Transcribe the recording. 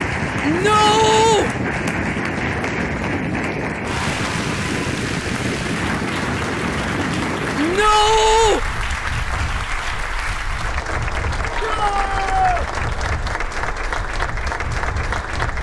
No! No!